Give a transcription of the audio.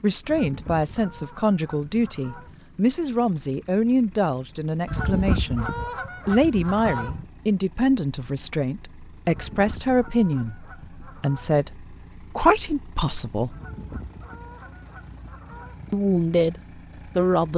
Restrained by a sense of conjugal duty, Mrs. Romsey only indulged in an exclamation. Lady Myrie, independent of restraint, expressed her opinion and said, "Quite impossible." Wounded, the robber